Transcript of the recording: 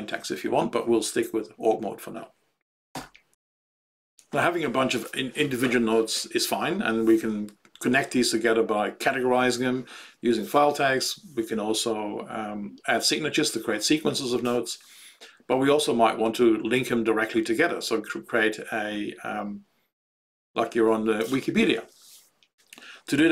syntax if you want, but we'll stick with org mode for now. Now, having a bunch of individual nodes is fine, and we can connect these together by categorizing them using file tags. We can also add signatures to create sequences of nodes, but we also might want to link them directly together. So create a, like you're on the Wikipedia. To do